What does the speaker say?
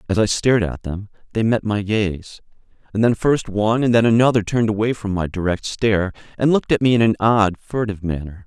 As I stared at them, they met my gaze. And then first one and then another turned away from my direct stare and looked at me in an odd, furtive manner.